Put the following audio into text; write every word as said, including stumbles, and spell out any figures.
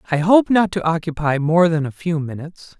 I hope not to occupy more than a few minutes.